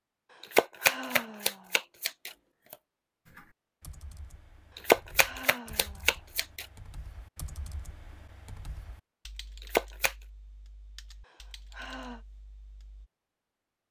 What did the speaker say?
(no speech)